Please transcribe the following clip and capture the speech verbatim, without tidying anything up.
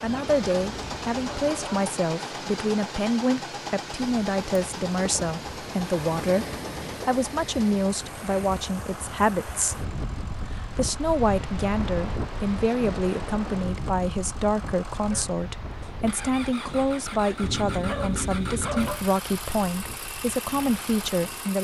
Another day, having placed myself between a penguin, Aptenodytes demersa, and the water, I was much amused by watching its habits. The snow-white gander, invariably accompanied by his darker consort, and standing close by each other on some distant rocky point, is a common feature in the